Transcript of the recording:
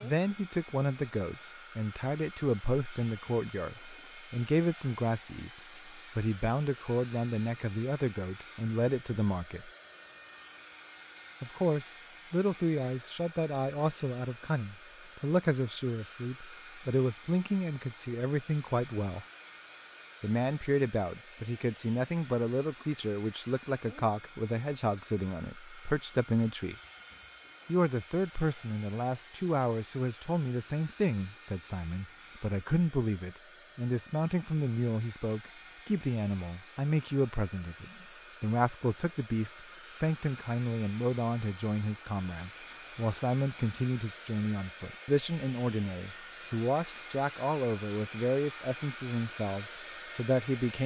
Then he took one of the goats and tied it to a post in the courtyard and gave it some grass to eat, but he bound a cord round the neck of the other goat and led it to the market. Of course, Little Three Eyes shut that eye also out of cunning, to look as if she were asleep, but it was blinking and could see everything quite well. The man peered about, but he could see nothing but a little creature which looked like a cock with a hedgehog sitting on it, perched up in a tree. "You are the third person in the last 2 hours who has told me the same thing," said Simon, but I couldn't believe it, and dismounting from the mule he spoke, "Keep the animal, I make you a present of it." The rascal took the beast, thanked him kindly, and rode on to join his comrades, while Simon continued his journey on foot. Physician in ordinary, who washed Jack all over with various essences and salves, so that he became